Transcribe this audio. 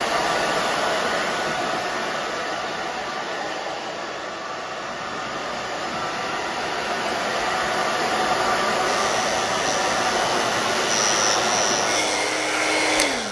(no speech)